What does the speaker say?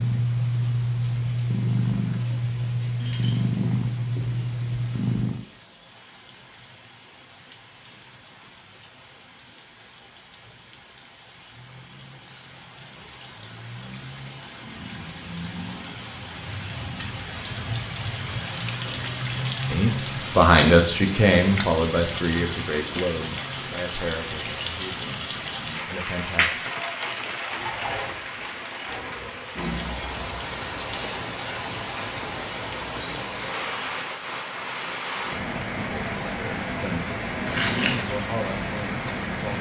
Behind us she came, followed by 3 of the great globes, by a pair of heathens, and a fantastic...